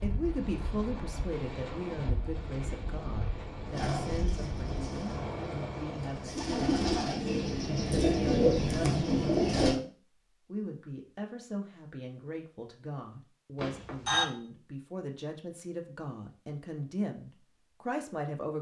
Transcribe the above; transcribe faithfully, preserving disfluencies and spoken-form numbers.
If we could be fully persuaded that we are in the good grace of God, that our sins are forgiven, we would be ever so happy and grateful to God, was alone before the judgment seat of God and condemned. Christ might have over